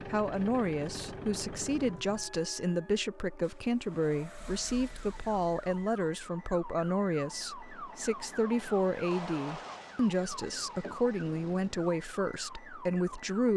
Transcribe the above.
how Honorius, who succeeded Justus in the bishopric of Canterbury, received the pall and letters from Pope Honorius, 634 AD. Justus accordingly went away first, and withdrew